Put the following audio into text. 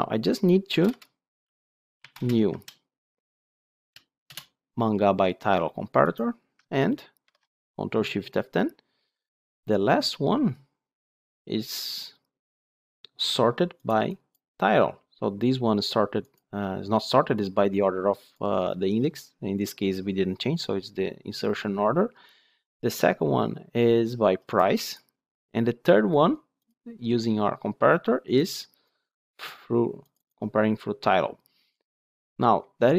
I just need to new manga by title comparator and Ctrl Shift F10. The last one is sorted by title. So this one is sorted, is not sorted, is by the order of the index. In this case we didn't change, so it's the insertion order. The second one is by price, and the third one, using our comparator, is through comparing through title. Now that